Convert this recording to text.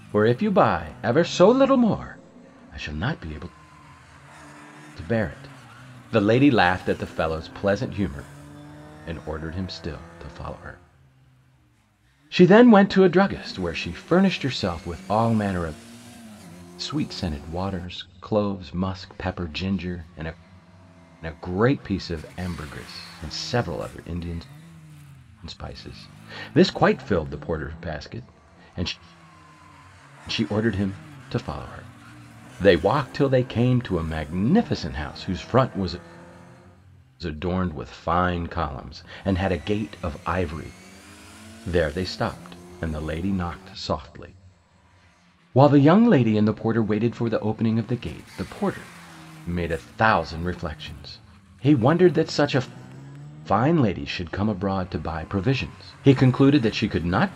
For if you buy ever so little more, I shall not be able to bear it." The lady laughed at the fellow's pleasant humor and ordered him still to follow her. She then went to a druggist, where she furnished herself with all manner of sweet-scented waters, cloves, musk, pepper, ginger, and a great piece of ambergris, and several other Indian spices. This quite filled the porter's basket, and she ordered him to follow her. They walked till they came to a magnificent house, whose front was adorned with fine columns, and had a gate of ivory. There they stopped, and the lady knocked softly. While the young lady and the porter waited for the opening of the gate, the porter made 1,000 reflections. He wondered that such a fine lady should come abroad to buy provisions. He concluded that she could not